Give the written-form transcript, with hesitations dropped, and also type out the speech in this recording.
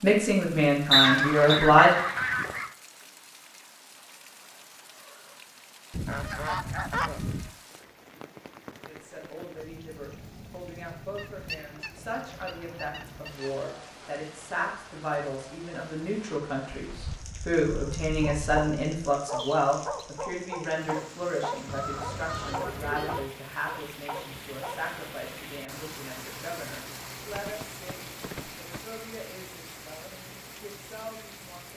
Mixing with mankind, we are obliged. Said old Lady Hibbert, holding out both her hands, such are the effects of war, that it saps the vitals even of the neutral countries, who, obtaining a sudden influx of wealth, appear to be rendered flourishing by the destruction of ravages to hapless nations who are sacrificed to the ambition of their governors. Let us say, that Ethiopia is its government, itself